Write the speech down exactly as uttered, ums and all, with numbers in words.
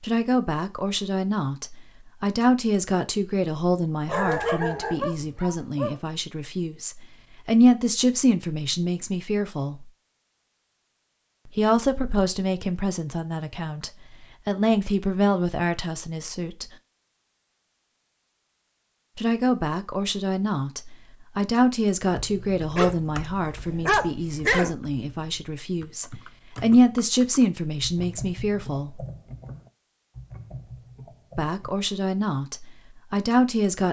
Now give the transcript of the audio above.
Should I go back, or should I not? I doubt he has got too great a hold in my heart for me to be easy presently, if I should refuse. And yet this gipsy information makes me fearful." He also proposed to make him presents on that account. At length he prevailed with Arethas in his suit. "Should I go back, or should I not? I doubt he has got too great a hold in my heart for me to be easy presently, if I should refuse. And yet this gipsy information makes me fearful." "Back, or should I not? I doubt he has got